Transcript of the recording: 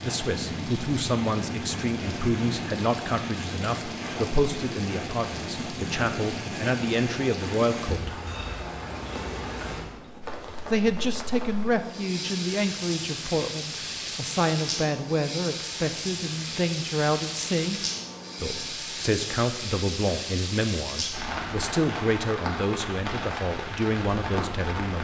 The Swiss, who through someone's extreme imprudence had not cartridges enough, were posted in the apartments, the chapel, and at the entry of the royal court. They had just taken refuge in the anchorage of Portland, a sign of bad weather expected and danger out at sea. Though, says Count de Vaublanc in his memoirs, was still greater on those who entered the hall during one of those terrible moments.